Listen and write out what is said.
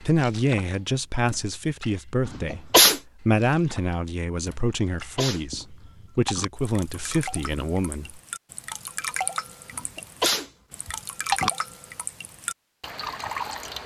Thénardier had just passed his 50th birthday. Madame Thénardier was approaching her 40s, which is equivalent to 50 in a woman.